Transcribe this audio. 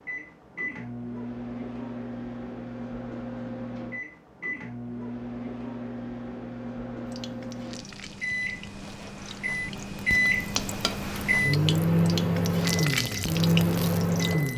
(no speech)